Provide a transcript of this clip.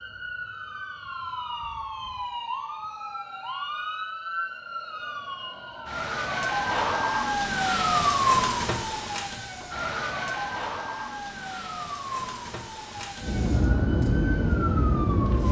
(no speech)